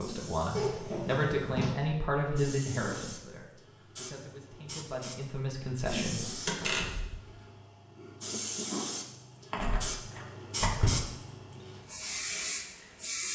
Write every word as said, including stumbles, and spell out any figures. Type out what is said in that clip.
coast of Guantanamo, never to claim any part of his inheritance there, because it was tainted by the infamous concession.